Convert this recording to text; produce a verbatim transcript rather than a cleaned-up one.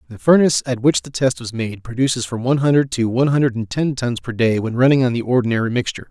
The furnace at which the test was made produces from one hundred to one hundred ten tons per day when running on the ordinary mixture.